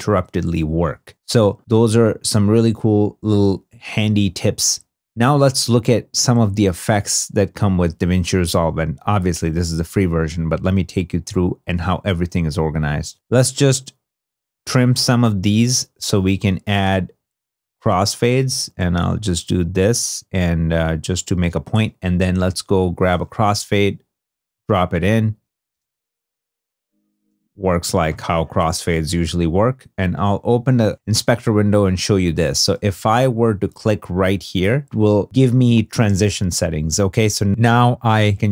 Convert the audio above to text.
uninterruptedly work. So those are some really cool little handy tips. Now let's look at some of the effects that come with DaVinci Resolve. And obviously this is the free version, but let me take you through and how everything is organized. Let's just trim some of these so we can add crossfades, and I'll just do this and just to make a point. And then let's go grab a crossfade, drop it in. Works like how crossfades usually work. And I'll open the inspector window and show you this. So if I were to click right here, it will give me transition settings. Okay, so now I can